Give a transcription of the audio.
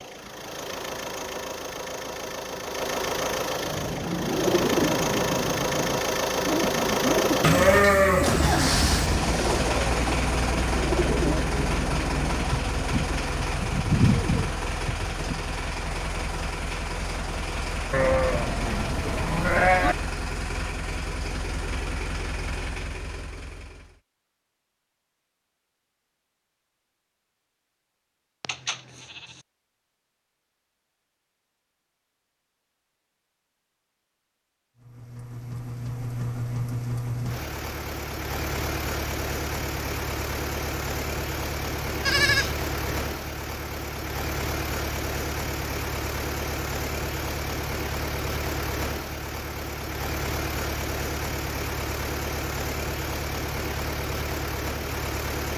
(no speech)